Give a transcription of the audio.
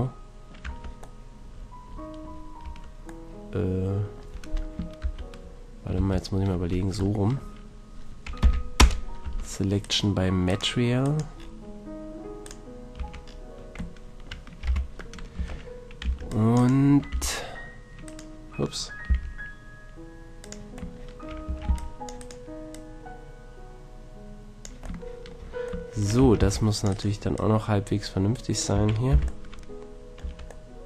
Warte mal, jetzt muss ich mal überlegen, so rum. Selection by Material. Und... Ups. So, das muss natürlich dann auch noch halbwegs vernünftig sein hier.